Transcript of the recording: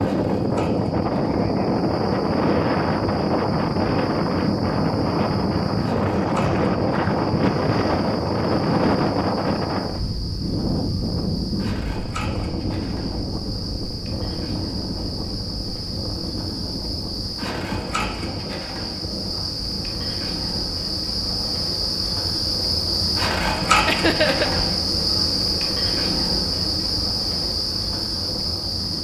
(no speech)